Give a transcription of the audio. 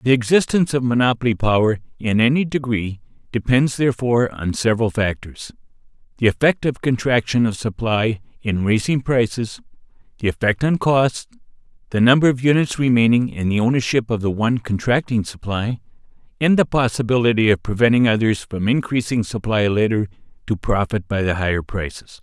The existence of monopoly power in any degree depends therefore on several factors: the effect of contraction of supply in raising prices, the effect on costs, the number of units remaining in the ownership of the one contracting supply, and the possibility of preventing others from increasing supply later to profit by the higher prices.